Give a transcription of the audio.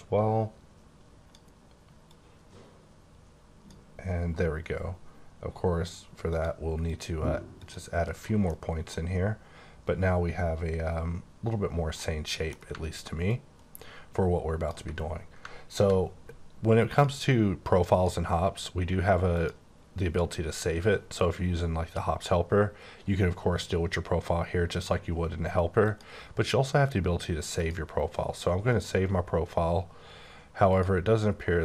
well. And there we go. Of course, for that we'll need to just add a few more points in here. But now we have a little bit more sane shape, at least to me, for what we're about to be doing. So when it comes to profiles and hops, we do have the ability to save it. So if you're using like the hops helper, you can of course deal with your profile here just like you would in the helper, but you also have the ability to save your profile. So I'm going to save my profile. However, it doesn't appear